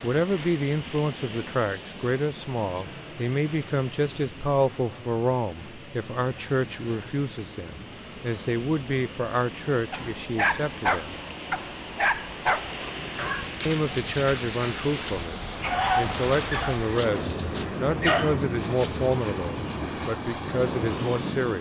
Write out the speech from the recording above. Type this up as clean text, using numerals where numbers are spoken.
Whatever be the influence of the tracts, great or small, they may become just as powerful for Rome if our Church refuses them, as they would be for our Church if she accepted them. The name of the charge of untruthfulness, and selected from the rest, not because it is more formidable, but because it is more serious.